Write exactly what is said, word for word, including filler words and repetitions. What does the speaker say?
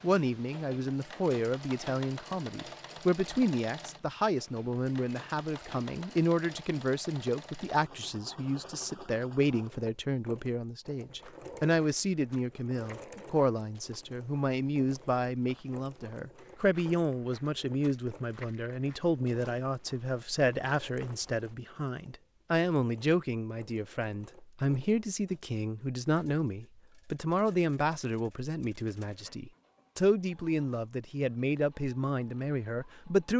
One evening I was in the foyer of the Italian Comedy, where between the acts the highest noblemen were in the habit of coming in order to converse and joke with the actresses who used to sit there waiting for their turn to appear on the stage. And I was seated near Camille, Coraline's sister, whom I amused by making love to her. Crébillon was much amused with my blunder, and he told me that I ought to have said after instead of behind. I am only joking, my dear friend. I am here to see the king, who does not know me, but tomorrow the ambassador will present me to his majesty. So deeply in love that he had made up his mind to marry her, but through